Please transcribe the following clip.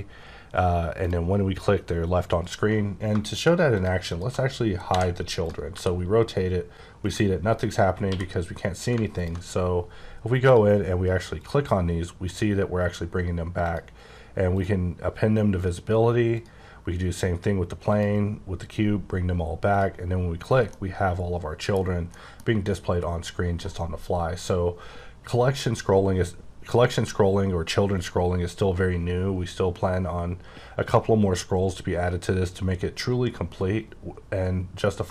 and then when we click, they're left on screen. And to show that in action, let's actually hide the children. So we rotate it, we see that nothing's happening because we can't see anything. So if we go in and we actually click on these, we see that we're actually bringing them back, and we can append them to visibility. We can do the same thing with the plane, with the cube, bring them all back, and then when we click, we have all of our children being displayed on screen just on the fly. So collection scrolling or children scrolling is still very new. We still plan on a couple of more scrolls to be added to this to make it truly complete and justify